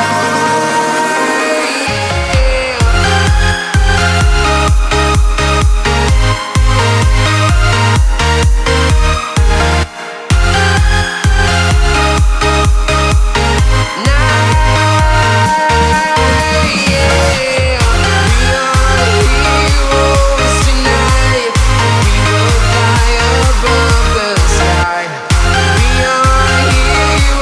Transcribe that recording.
(no speech)